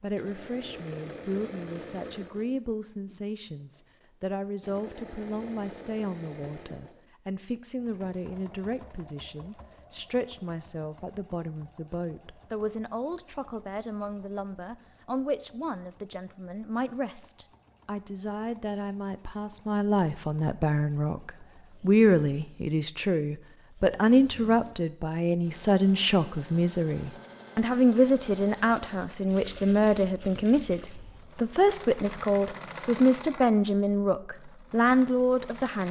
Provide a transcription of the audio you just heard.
but it refreshed me and filled me with such agreeable sensations that I resolved to prolong my stay on the water, and fixing the rudder in a direct position, stretched myself at the bottom of the boat. There was an old truckle bed among the lumber on which one of the gentlemen might rest. I desired that I might pass my life on that barren rock, wearily, it is true, but uninterrupted by any sudden shock of misery. And having visited an outhouse in which the murder had been committed, the first witness called was Mr. Benjamin Rook, landlord of the